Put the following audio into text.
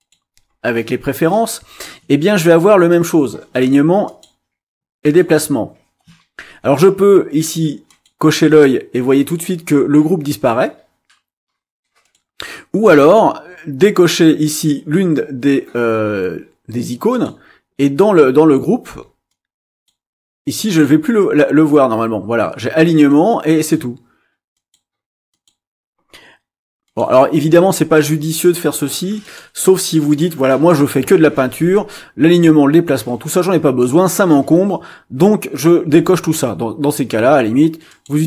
avec les préférences, eh bien je vais avoir le même chose, alignement et déplacement. Alors je peux ici cocher l'œil et voyez tout de suite que le groupe disparaît. Ou alors décocher ici l'une des icônes et dans le groupe, ici je ne vais plus le voir normalement. Voilà, j'ai alignement et c'est tout. Bon, alors évidemment c'est pas judicieux de faire ceci, sauf si vous dites voilà moi je fais que de la peinture, l'alignement, le déplacement, tout ça j'en ai pas besoin, ça m'encombre, donc je décoche tout ça. Dans ces cas-là, à la limite, vous